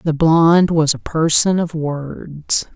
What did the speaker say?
The blonde was a person of words.